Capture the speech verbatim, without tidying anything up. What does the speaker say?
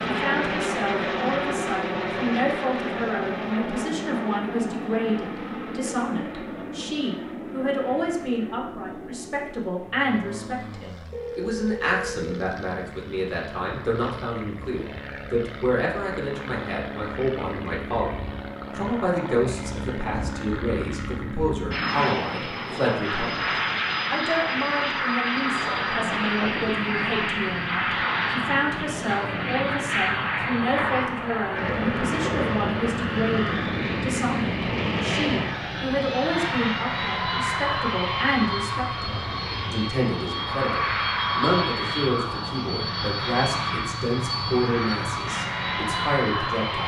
found herself all of a sudden, through no fault of her own, in the position of one who was degraded, dishonored. She, who had always been upright, respectable, and respected. It was an axiom in mathematics with me at that time, though not found in Euclid, that wherever I could enter my head, my whole body might follow. Troubled by the ghosts of the past to erase, the composer, hollow-eyed, fled repugnant. I don't mind in the least, Cousin Mary, whether you hate me or not. She found herself, all of a sudden, through no fault of her own, in the position of one who was degraded, dishonored. She, who had always been upright, respectable, and respected. Intended is incredible. None but the heroes of the keyboard that grasp its dense border masses, its fiery projectiles.